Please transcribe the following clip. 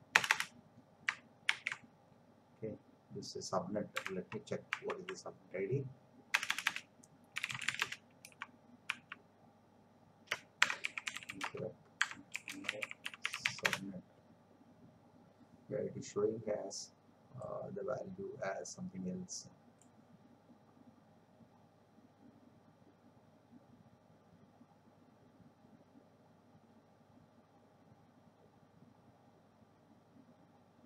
Okay, this is subnet. Let me check what is the subnet ID. Subnet. Yeah, it is showing as the value as something else.